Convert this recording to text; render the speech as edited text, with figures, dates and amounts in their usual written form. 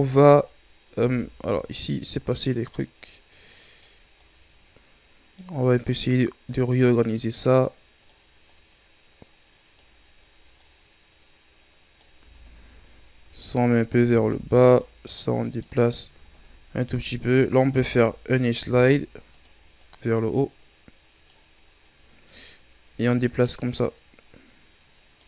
On va... alors ici, c'est passé des trucs. On va essayer de réorganiser ça. Ça on met un peu vers le bas. Ça on déplace un tout petit peu. Là on peut faire un slide vers le haut. Et on déplace comme ça.